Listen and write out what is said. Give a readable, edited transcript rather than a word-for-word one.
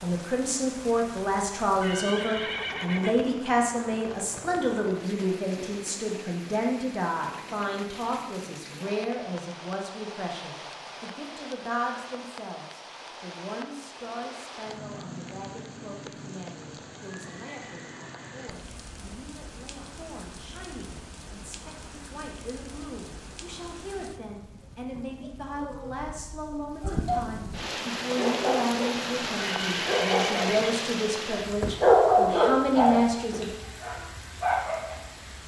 On the Crimson Court, the last trial was over, and Lady Castlemaine, a slender little beauty of 18, stood condemned to die. Fine talk was as rare as it was refreshing. The gift of the gods themselves. The one star spangle on the ragged cloak of humanity. There was a lantern on the floor, a moonlit lamp horn, shining and specked with white in the room. You shall hear it then, and it may beguile the last slow moments of time before you go out into eternity. And as you relish to this privilege, and how many masters of